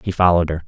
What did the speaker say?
He followed her.